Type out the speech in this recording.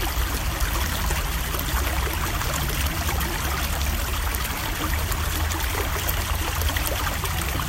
(no speech)